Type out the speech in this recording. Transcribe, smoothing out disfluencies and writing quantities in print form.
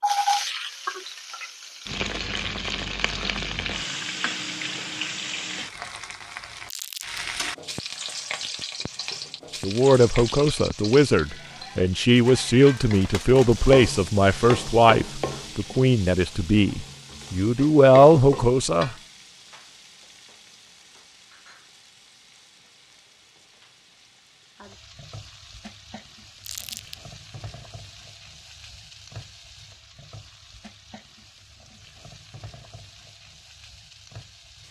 The ward of Hokosa, the wizard, and she was sealed to me to fill the place of my first wife, the queen that is to be. You do well, Hokosa.